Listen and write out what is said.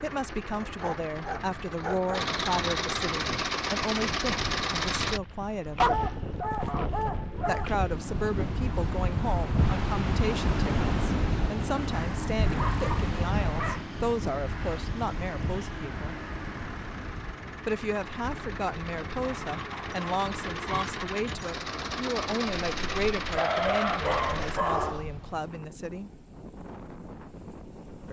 It must be comfortable there, after the roar and clatter of the city, and only think of the still quiet of it. That crowd of suburban people going home on commutation tickets, and sometimes standing thick in the aisles, those are, of course, not Mariposa people. But if you have half forgotten Mariposa, and long since lost the way to it, you are only like the greater part of the men here in this mausoleum club in the city.